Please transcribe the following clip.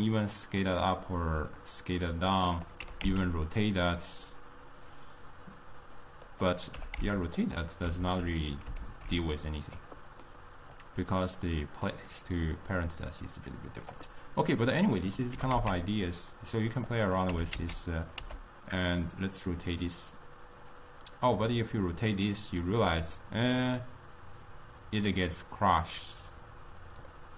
even scale that up or scale that down, even rotate that. But yeah, rotate that does not really deal with anything because the place to parent that is a little bit different. Okay, but anyway, this is kind of ideas, so you can play around with this. And let's rotate this. Oh, but if you rotate this, you realize it gets crushed.